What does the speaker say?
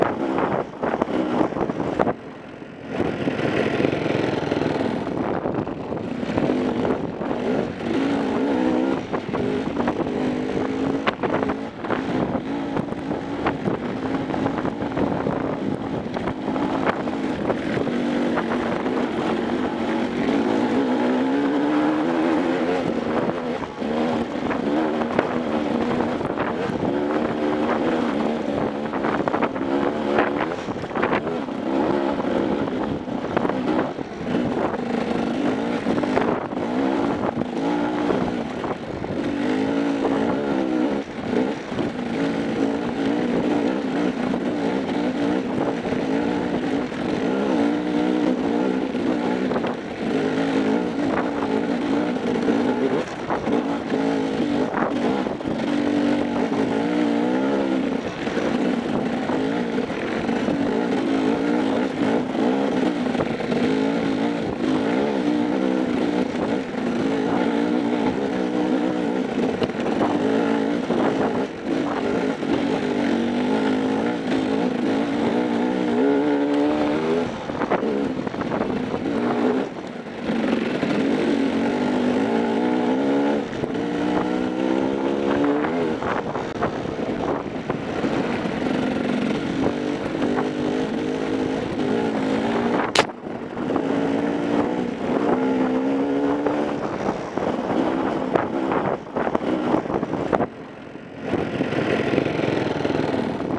(no speech)